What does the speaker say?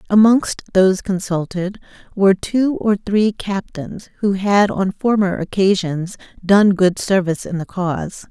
Amongst those consulted were 2 or 3 captains who had on former occasions done good service in the cause.